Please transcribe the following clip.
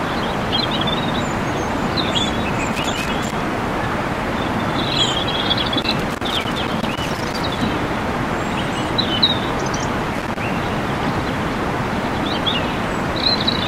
(no speech)